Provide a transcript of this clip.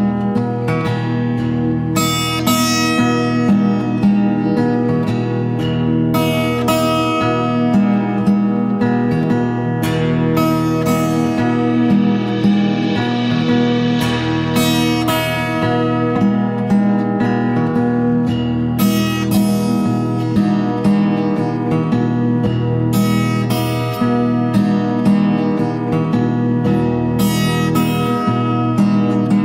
(no speech)